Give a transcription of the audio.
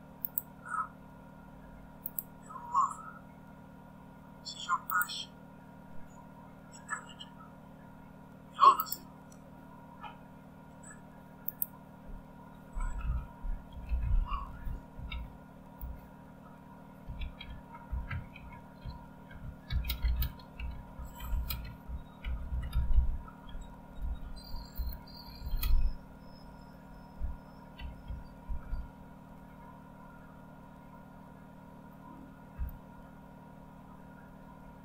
Your mother, she's your passion, integrity, the honesty.